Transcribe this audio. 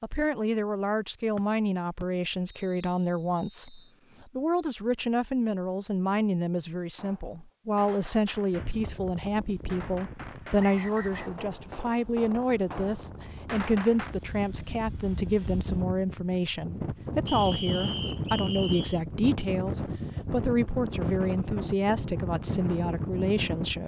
Apparently, there were large-scale mining operations carried on there once. The world is rich enough in minerals, and mining them is very simple. While essentially a peaceful and happy people, the Nyjorders were justifiably annoyed at this and convinced the tramp's captain to give them some more information. It's all here. I don't know the exact details, but the reports are very enthusiastic about symbiotic relationships.